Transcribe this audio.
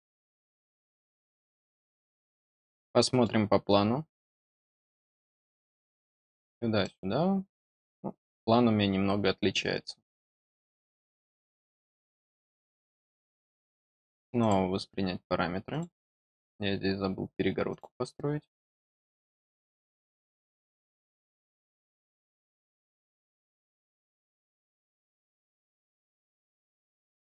Посмотрим по плану. Сюда-сюда. Ну, план у меня немного отличается. Снова воспринять параметры. Я здесь забыл перегородку построить.